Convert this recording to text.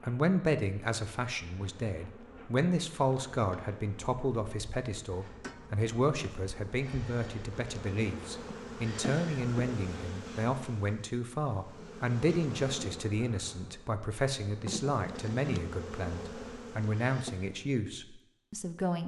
And when bedding as a fashion was dead, when this false god had been toppled off his pedestal and his worshippers had been converted to better beliefs, in turning and rending him they often went too far, and did injustice to the innocent by professing a dislike to many a good plant and renouncing its use. Of going